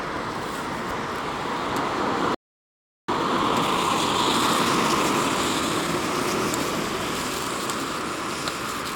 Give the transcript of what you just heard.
(no speech)